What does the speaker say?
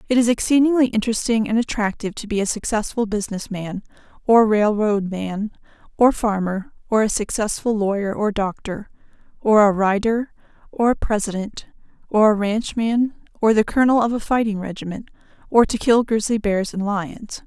It is exceedingly interesting and attractive to be a successful businessman, or railroad man, or farmer, or a successful lawyer or doctor, or a writer, or a president, or a ranchman, or the colonel of a fighting regiment, or to kill grizzly bears and lions.